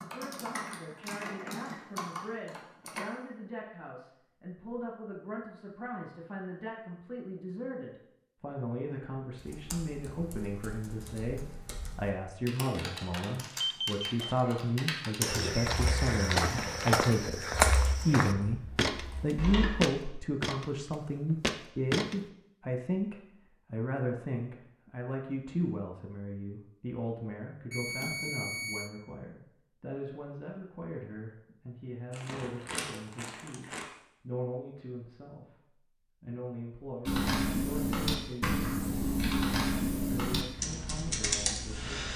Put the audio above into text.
First officer carried an axe from the bridge down to the deck house and pulled up with a grunt of surprise to find the deck completely deserted. Finally, the conversation made an opening for him to say, "I asked your mother, Mona, what she thought of me as a prospective son-in-law. I take it, evenly, that you hope to accomplish something big. I rather think, I like you too well to marry you. The old mare could go fast enough when required. That is when Zeb required her, and he had no restriction to speak, known only to himself, and only employed for